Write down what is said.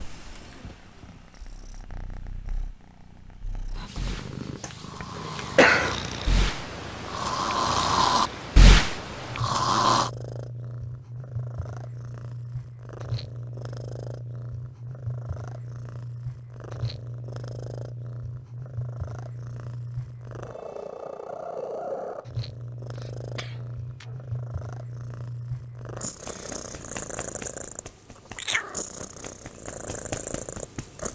(no speech)